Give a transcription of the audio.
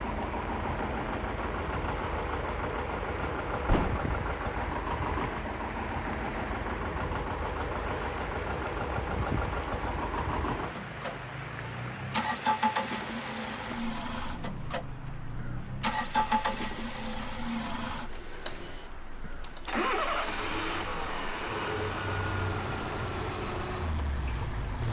(no speech)